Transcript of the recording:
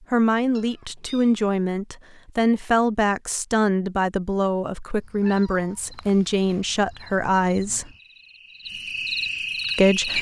Her mind leaped to enjoyment, then fell back stunned by the blow of quick remembrance, and Jane shut her eyes.